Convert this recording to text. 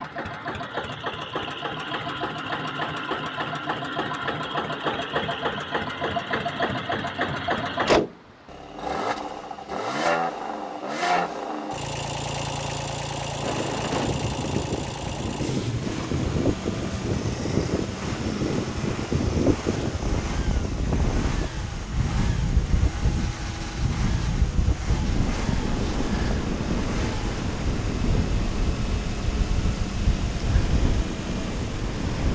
(no speech)